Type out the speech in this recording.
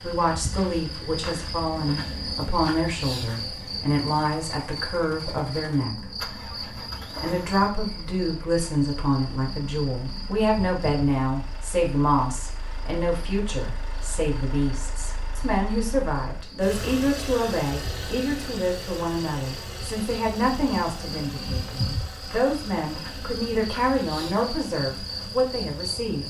We watch the leaf which has fallen upon their shoulder, and it lies at the curve of their neck. And a drop of dew glistens upon it like a jewel. We have no bed now, save the moss, and no future, save the beasts. It's men who survived, those eager to obey, eager to live for one another, since they had nothing else to vindicate them. Those men could neither carry on nor preserve what they had received.